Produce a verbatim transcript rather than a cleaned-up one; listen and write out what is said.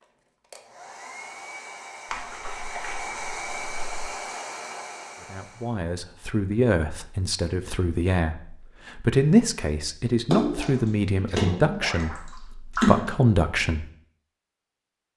Without wires through the earth instead of through the air. But in this case, it is not through the medium of induction, but conduction.